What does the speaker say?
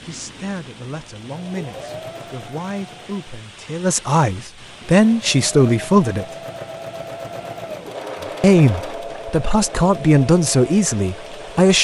He stared at the letter long minutes, with wide, open, tearless eyes. Then she slowly folded it. Aim. The past can't be undone so easily. I assure